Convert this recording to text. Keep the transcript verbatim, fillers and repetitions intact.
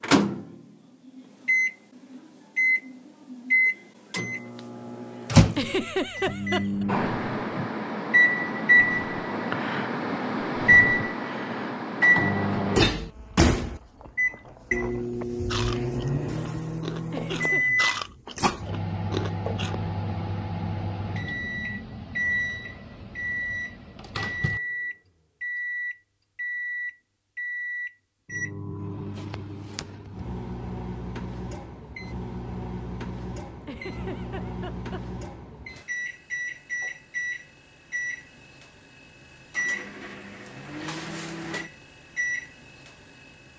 (no speech)